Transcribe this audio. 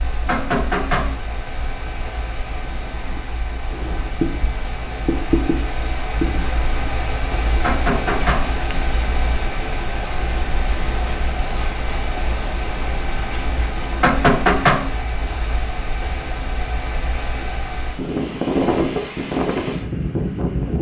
(no speech)